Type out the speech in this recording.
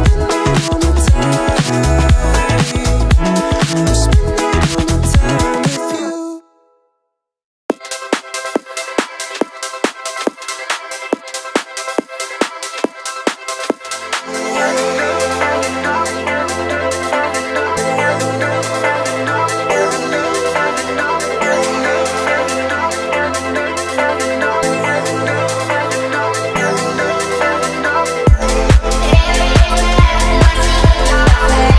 (no speech)